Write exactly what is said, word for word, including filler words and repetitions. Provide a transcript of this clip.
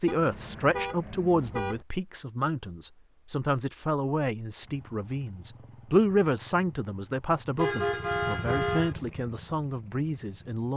The earth stretched up towards them with peaks of mountains. Sometimes it fell away in steep ravines. Blue rivers sang to them as they passed above them, or very faintly came the song of breezes in